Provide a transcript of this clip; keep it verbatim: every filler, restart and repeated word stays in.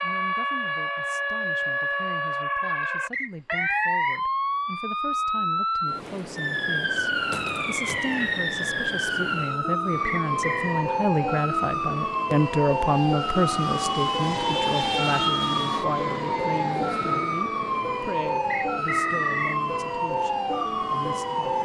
In the ungovernable astonishment of hearing his reply, she suddenly bent forward, and for the first time looked him close in the face. He sustained her suspicious scrutiny with every appearance of feeling highly gratified by it. Enter upon your personal statement, which your flattering inquiry claims from me. Pray, bestow a moment's attention on this